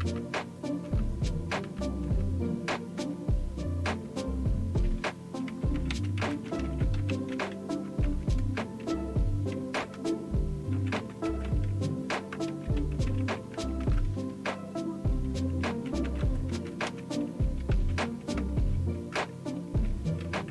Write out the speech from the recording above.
(no speech)